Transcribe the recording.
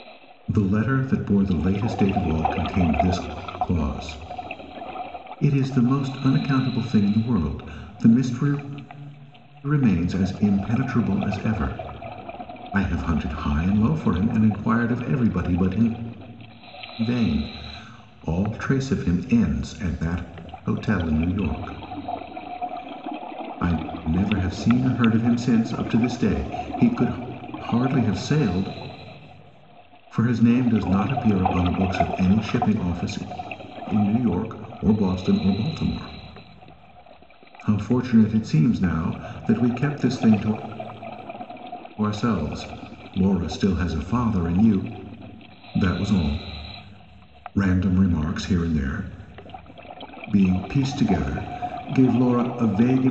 The letter that bore the latest date of all contained this clause. It is the most unaccountable thing in the world. The mystery remains as impenetrable as ever. I have hunted high and low for him and inquired of everybody but in vain. All trace of him ends at that hotel in New York. I never have seen or heard of him since, up to this day. He could hardly have sailed, for his name does not appear upon the books of any shipping office in New York or Boston or Baltimore. How fortunate it seems now that we kept this thing to ourselves. Laura still has a father and you. That was all. Random remarks here and there, being pieced together, gave Laura a vague